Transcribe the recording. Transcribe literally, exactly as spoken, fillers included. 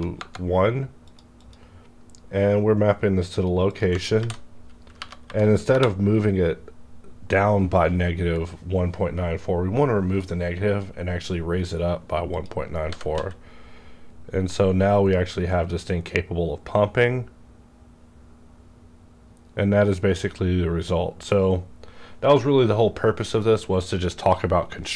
one, and we're mapping this to the location, and instead of moving it down by negative one point nine four, we want to remove the negative and actually raise it up by one point nine four. And so now we actually have this thing capable of pumping, and that is basically the result. So that was really the whole purpose of this, was to just talk about construction.